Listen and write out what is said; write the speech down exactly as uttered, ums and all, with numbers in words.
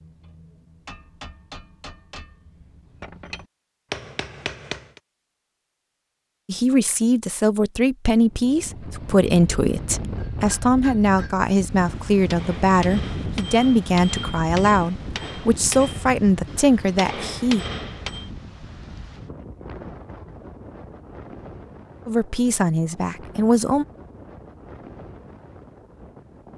He received a silver three-penny piece to put into it. As Tom had now got his mouth cleared of the batter, he then began to cry aloud, which so frightened the tinker that he silver piece on his back and was almost